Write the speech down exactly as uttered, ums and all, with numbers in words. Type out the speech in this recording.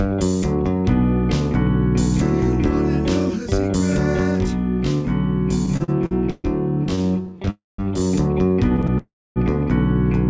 (no speech)